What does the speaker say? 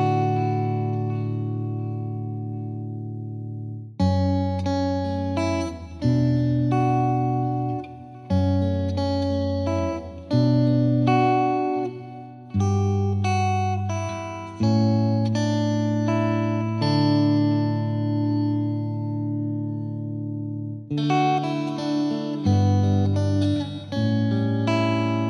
(no speech)